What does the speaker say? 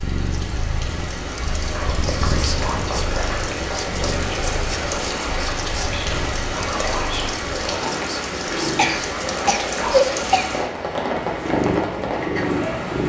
(no speech)